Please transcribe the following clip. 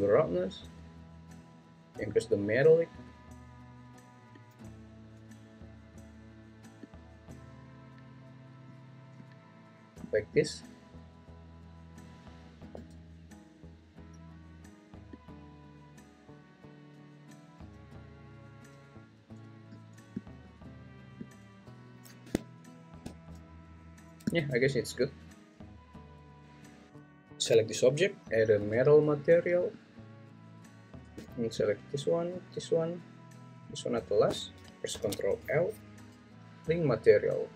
the roughness, increase the metallic, like this. Yeah, I guess it's good. Select this object, add a metal material, and select this one at the last. Press Ctrl L, bring material.